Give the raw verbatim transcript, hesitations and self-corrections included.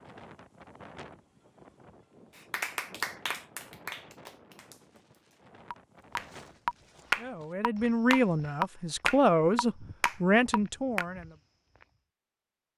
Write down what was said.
So it had been real enough. His clothes, rent and torn, and the